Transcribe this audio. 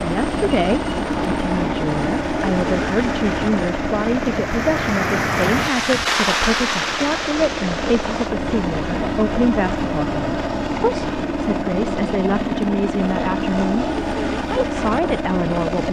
Yesterday, continued Julia, I overheard two juniors plotting to get possession of this same package for the purpose of swapping it in the faces of the seniors at the opening basketball game. "What?" said Grace as they left the gymnasium that afternoon. "I am sorry that Eleanor won't be